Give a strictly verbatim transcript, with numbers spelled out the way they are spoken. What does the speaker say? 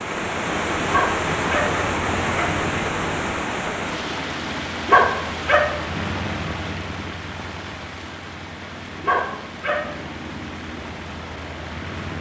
(no speech)